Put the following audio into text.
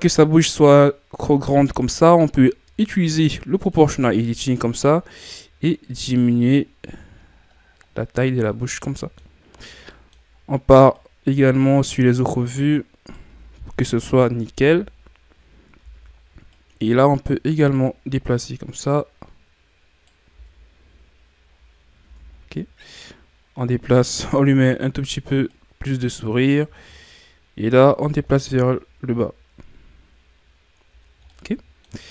que sa bouche soit trop grande comme ça, on peut utiliser le proportional editing comme ça et diminuer la taille de la bouche comme ça. On part également sur les autres vues pour que ce soit nickel. Et là, on peut également déplacer comme ça. Ok. On déplace, on lui met un tout petit peu plus de sourire. Et là, on déplace vers le bas. Ok.